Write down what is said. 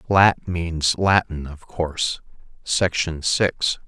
Lat means Latin, of course. Section 6.